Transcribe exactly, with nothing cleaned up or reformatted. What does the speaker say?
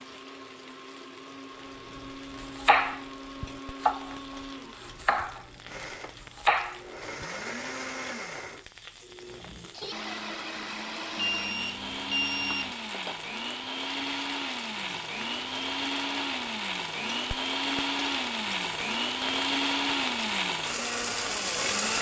(no speech)